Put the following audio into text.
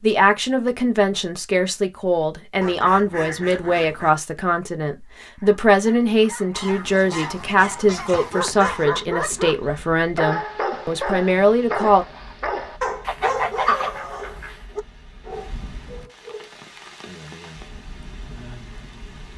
The action of the convention scarcely cold, and the envoys midway across the continent, the president hastened to New Jersey to cast his vote for suffrage in a state referendum. It was primarily to call